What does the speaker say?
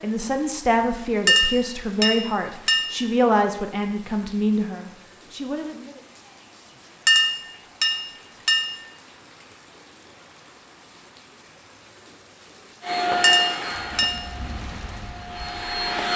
In the sudden stab of fear that pierced her very heart, she realized what Anne had come to mean to her. She would have admitted it.